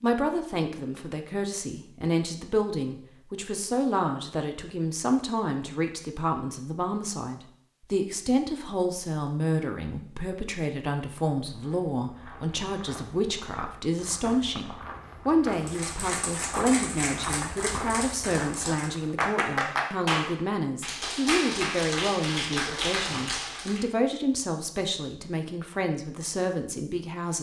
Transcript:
My brother thanked them for their courtesy and entered the building, which was so large that it took him some time to reach the apartments of the Barmecide. The extent of wholesale murdering perpetrated under forms of law on charges of witchcraft is astonishing. One day he was passing a splendid mansion with a crowd of servants lounging in the courtyard, hung in good manners. He really did very well in his new profession, and devoted himself specially to making friends with the servants in big houses